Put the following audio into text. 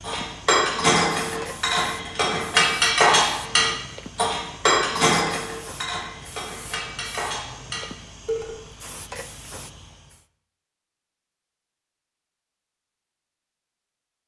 (no speech)